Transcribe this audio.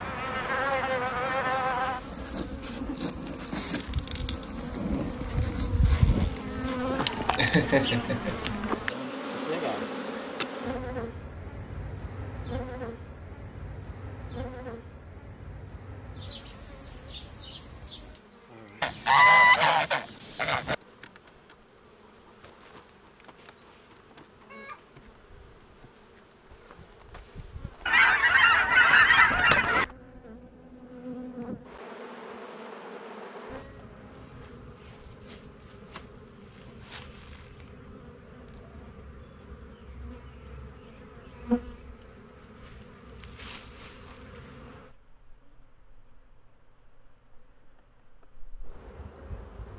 Legal. Alright.